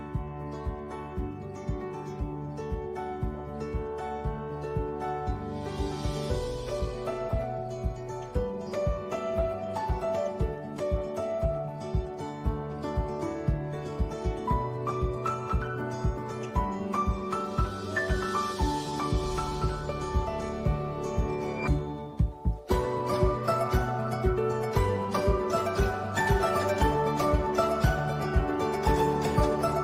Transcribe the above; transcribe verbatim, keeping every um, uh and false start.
(no speech)